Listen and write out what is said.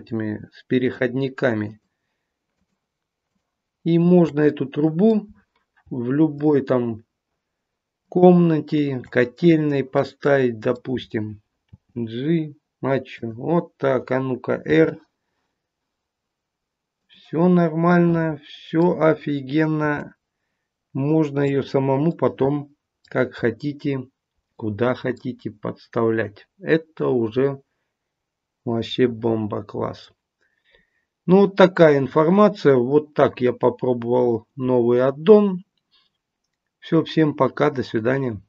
этими с переходниками. И можно эту трубу в любой там комнате, котельной поставить, допустим. G, вот так, а ну-ка, R. Все нормально, все офигенно. Можно ее самому потом, как хотите, куда хотите подставлять. Это уже вообще бомба, класс. Ну, вот такая информация. Вот так я попробовал новый аддон. Все, всем пока, до свидания.